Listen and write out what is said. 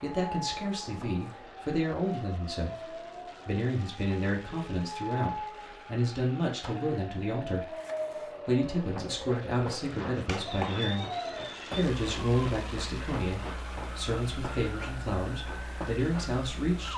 Yet that can scarcely be, for they are older than himself. Venerian has been in their confidence throughout, and has done much to lure them to the altar. Lady Tippins escorted out of sacred edifice by Valerian, carriages rolling back to Sticonia, servants with favors and flowers. Valerian's house reached